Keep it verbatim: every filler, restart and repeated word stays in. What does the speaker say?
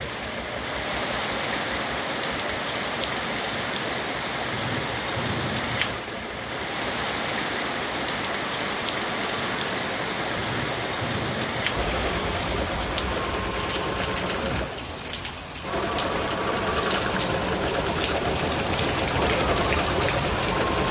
(no speech)